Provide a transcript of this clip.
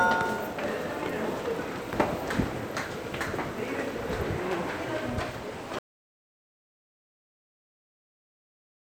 (no speech)